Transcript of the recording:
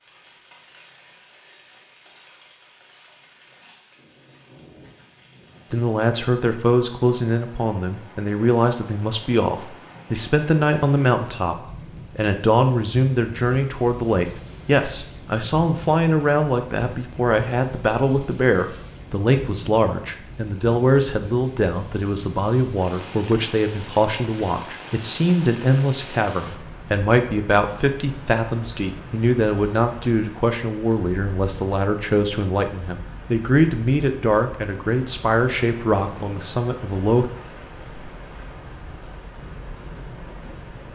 Then the lads heard their foes closing in upon them, and they realized that they must be off. They spent the night on the mountain top, and at dawn resumed their journey toward the lake. Yes, I saw him flying around like that before I had the battle with the bear. The lake was large, and the Delawares had little doubt that it was the body of water for which they had been cautioned to watch. It seemed an endless cavern, and might be about 50 fathoms deep. He knew that it would not do to question a war leader unless the latter chose to enlighten him. They agreed to meet at dark at a great spire-shaped rock on the summit of a low